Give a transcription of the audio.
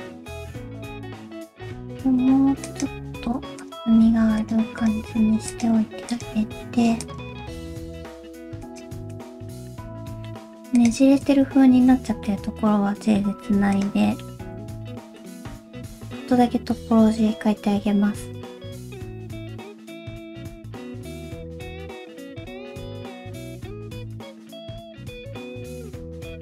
もうちょっと厚みがある感じにしておいてあげて、ねじれてる風になっちゃってるところは手でつないで、ちょっとだけトポロジー変えてあげます。